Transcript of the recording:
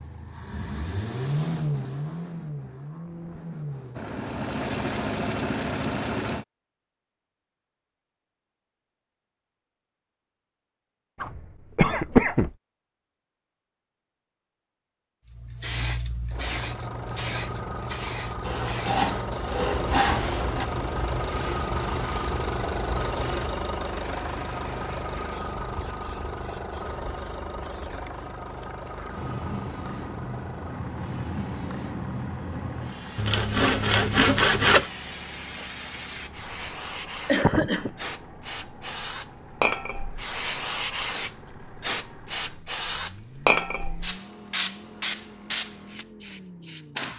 (no speech)